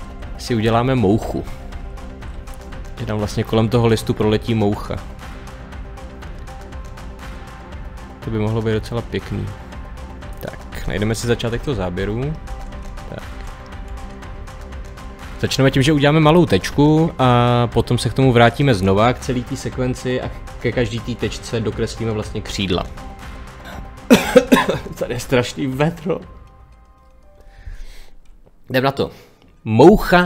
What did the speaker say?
si uděláme mouchu. Že tam vlastně kolem toho listu proletí moucha. To by mohlo být docela pěkný. Tak, najdeme si začátek toho záběru. Tak. Začneme tím, že uděláme malou tečku a potom se k tomu vrátíme znova k celé té sekvenci a ke každé té tečce dokreslíme vlastně křídla. Tady je strašný vedro. Jdem na to. Moucha